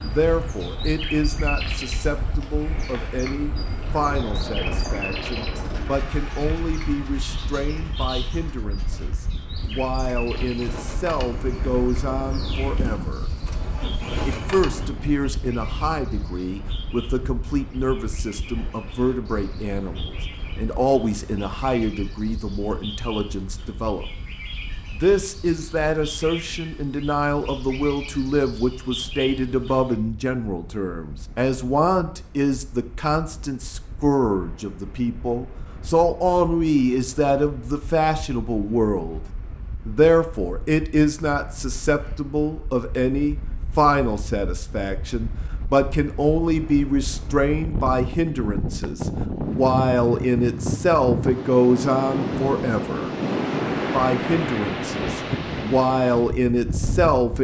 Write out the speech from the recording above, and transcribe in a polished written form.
Therefore, it is not susceptible of any final satisfaction, but can only be restrained by hindrances, while in itself it goes on forever. It first appears in a high degree with the complete nervous system of vertebrate animals, and always in a higher degree the more intelligence developed. This is that assertion and denial of the will to live which was stated above in general terms. As want is the constant scourge of the people, so ennui is that of the fashionable world. Therefore, it is not susceptible of any final satisfaction, but can only be restrained by hindrances, while in itself it goes on forever. By hindrances, while in itself